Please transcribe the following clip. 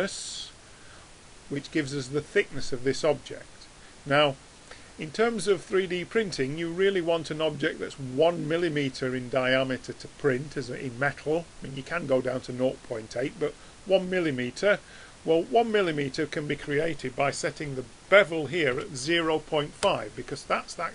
which gives us the thickness of this object. Now, in terms of 3D printing, you really want an object that's 1 millimeter in diameter to print, as in metal. I mean, you can go down to 0.8, but 1 millimeter. Well, 1 millimeter can be created by setting the bevel here at 0.5, because that's that